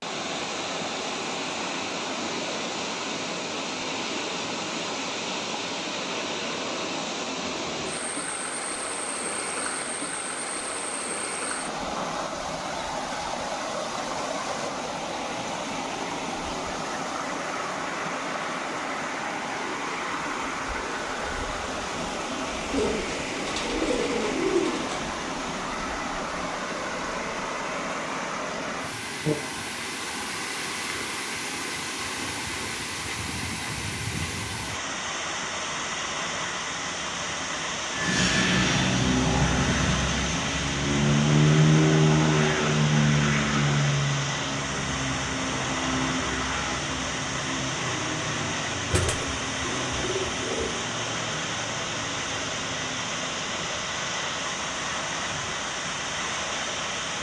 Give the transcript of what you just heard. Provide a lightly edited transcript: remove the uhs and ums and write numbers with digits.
(no speech)